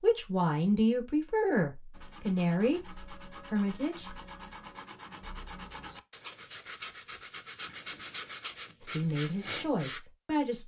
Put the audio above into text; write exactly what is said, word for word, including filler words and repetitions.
Which wine do you prefer? Canary, Hermitage, He made his choice. Her Majesty